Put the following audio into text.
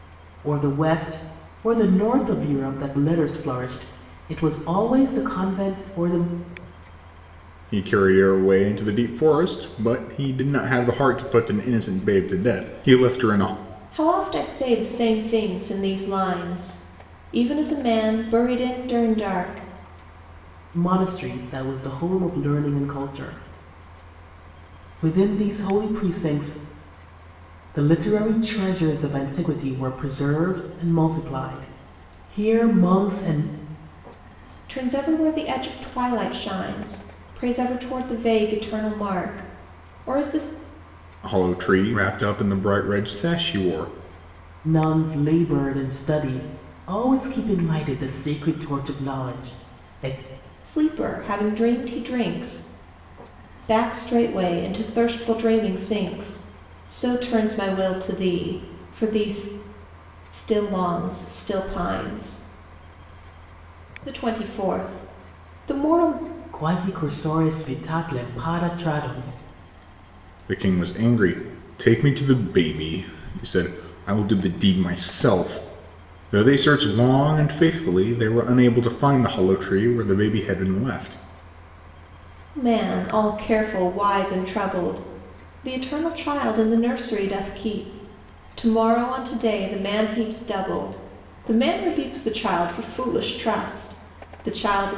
or the west, or the north of Europe that letters flourished. It was always the convent or the... He carried her away into the deep forest, but he did not have the heart to put an innocent babe to death. He left her in a... How oft I say the same things in these lines, even as a man buried in during dark. Monastery that was the home of learning and culture. Within these holy precincts, the literary treasures of antiquity were preserved and multiplied. Here monks and... Turns ever where the edge of twilight shines, prays ever toward the vague eternal mark. Or is this... hollow tree wrapped up in the bright red sash she wore. Nuns labored and studied, always keeping lighted the sacred torch of knowledge. Sleeper, having dreamed he drinks, back straightway into thirstful dreaming sinks. So turns my will to thee, for thee still longs, still pines. The 24th. The mortal... Quasi cursores vitatlem para tradunt. The king was angry. Take me to the baby, he said. I will do the deed myself. Though they searched long and faithfully, they were unable to find the hollow tree where the baby had been left. Man, all careful, wise, and troubled, the eternal child in the nursery doth keep. Tomorrow on today the man heaps doubled. The man rebukes the child for foolish trust. The child